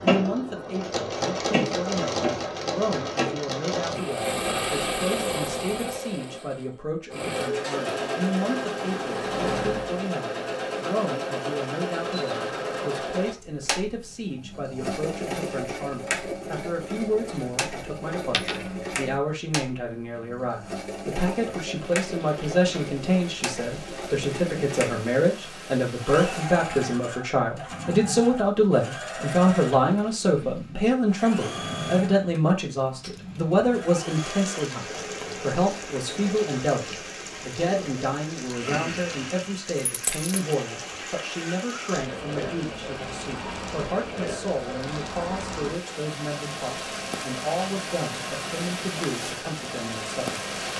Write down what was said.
The month of April 1849, Rome, as you are no doubt aware, was placed in state of siege by the approach of the French army. In the month of April 1849, Rome, as you are no doubt aware, was placed in a state of siege by the approach of the French army. After a few words more, I took my departure, the hour she named having nearly arrived. The packet which she placed in my possession contained, she said, the certificates of her marriage, and of the birth and baptism of her child. I did so without delay, and found her lying on a sofa, pale and trembling, evidently much exhausted. The weather was intensely hot. Her health was feeble and delicate. The dead and dying were around her in every stage of pain and horror, but she never shrank from the duty she had assumed. Her heart and soul were in the cause for which those men had fought, and all was done that women could do to comfort them in their suffering.